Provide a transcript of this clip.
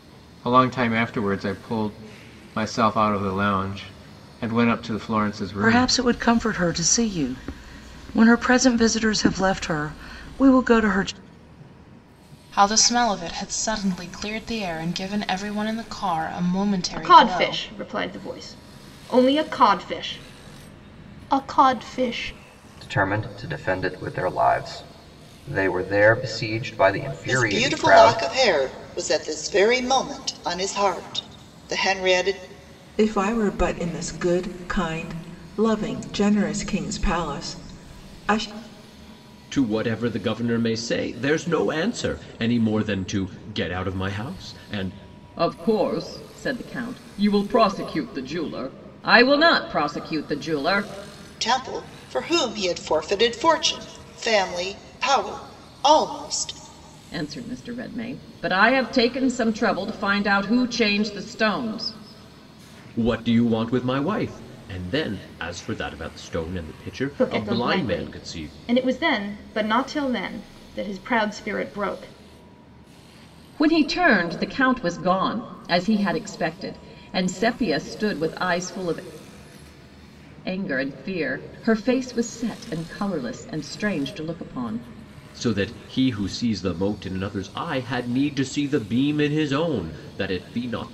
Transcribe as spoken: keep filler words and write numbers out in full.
A long time afterwards I pulled myself out of the lounge and went up to Florence's room. Perhaps it would comfort her to see you. When her present visitors have left her, we will go to her. How the smell of it had suddenly cleared the air and given everyone in the car a momentary glow. A codfish, replied the voice. Only a codfish. A codfish. Determined to defend it with their lives. They were there besieged by the infuriated crowd. His beautiful lock of hair was at this very moment on his heart. The Henrietta... If I were but in this good, kind, loving, generous king's palace, I sh... To whatever the governor may say, there's no answer, any more than to get out of my house, and... Of course, said the Count, you will prosecute the jeweler. I will not prosecute the jeweler. Temple, for whom he had forfeited fortune, family, power, almost, answered Mister Redmayne. But I have taken some trouble to find out who changed the stones. What do you want with my wife? And then, as for that about the stone and the pitcher, a blind man could see. And it was then, but not till then, that his proud spirit broke. When he turned, the Count was gone, as he had expected, and Sepia stood with eyes full of anger and fear. Her face was set and colorless and strange to look upon. So that he who sees the mote in another's eye had need to see the beam in his own, that it be not